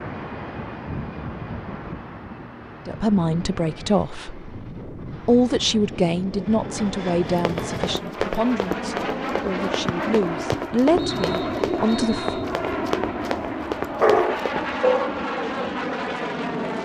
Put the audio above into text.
Up her mind to break it off. All that she would gain did not seem to weigh down with sufficient preponderance. All that she would lose led me onto the